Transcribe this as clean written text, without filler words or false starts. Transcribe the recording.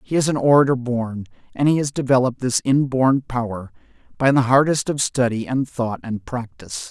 He is an orator born, and he has developed this inborn power by the hardest of study and thought and practice.